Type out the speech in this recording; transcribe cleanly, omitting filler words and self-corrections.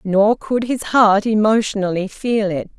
nor could his heart emotionally feel it.